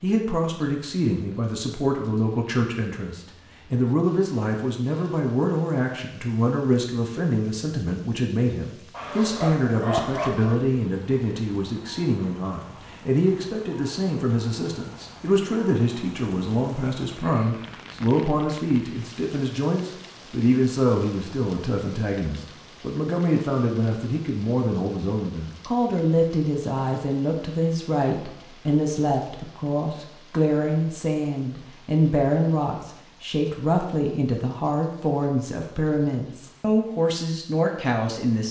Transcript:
He had prospered exceedingly by the support of the local church interest, and the rule of his life was never by word or action to run a risk of offending the sentiment which had made him. His standard of respectability and of dignity was exceedingly high, and he expected the same from his assistants. It was true that his teacher was long past his prime, slow upon his feet, and stiff in his joints, but even so he was still a tough antagonist. But Montgomery had found at last that he could more than hold his own with him. Calder lifted his eyes and looked to his right and his left across glaring sand and barren rocks shaped roughly into the hard forms of pyramids. No horses nor cows in this